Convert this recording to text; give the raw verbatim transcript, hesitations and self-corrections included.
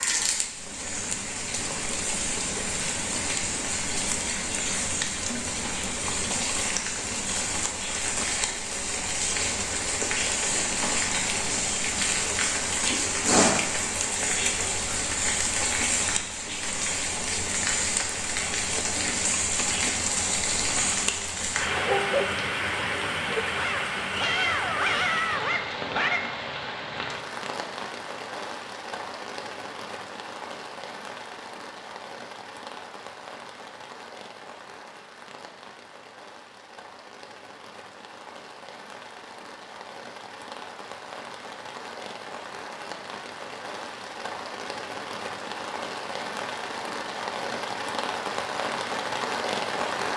(no speech)